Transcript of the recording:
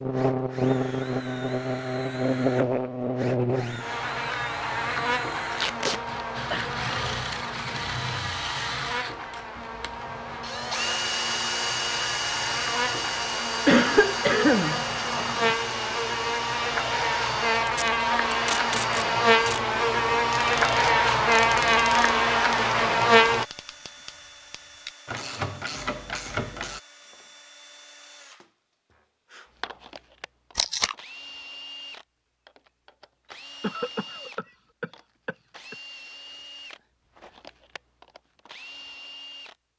(no speech)